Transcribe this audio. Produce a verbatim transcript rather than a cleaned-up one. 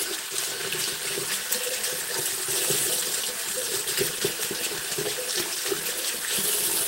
(no speech)